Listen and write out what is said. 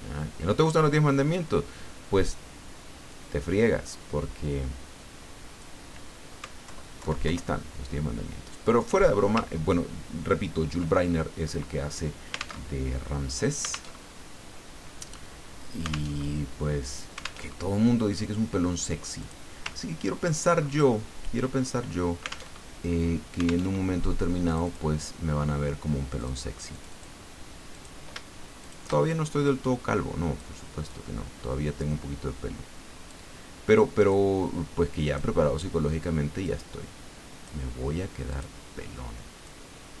¿Que no te gustan los 10 mandamientos? Pues te friegas, porque ahí están los 10 mandamientos. Pero fuera de broma, bueno, repito, Yul Brynner es el que hace de Ramsés. Y pues que todo el mundo dice que es un pelón sexy. Así que quiero pensar yo que en un momento determinado pues me van a ver como un pelón sexy. Todavía no estoy del todo calvo, no, por supuesto que no, todavía tengo un poquito de pelo. Pero pues que ya preparado psicológicamente ya estoy. Me voy a quedar pelón.